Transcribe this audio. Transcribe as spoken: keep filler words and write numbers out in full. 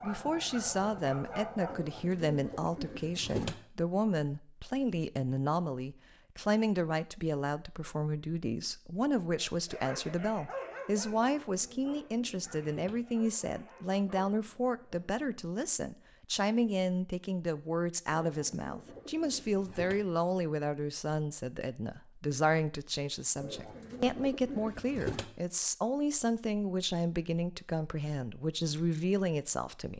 Before she saw them, Edna could hear them in altercation, the woman, plainly an anomaly, claiming the right to be allowed to perform her duties, one of which was to answer the bell. His wife was keenly interested in everything he said, laying down her fork the better to listen, chiming in, taking the words out of his mouth. "She must feel very lonely without her son," said Edna, desiring to change the subject. "I can't make it more clear. It's only something which I am beginning to comprehend, which is revealing itself to me.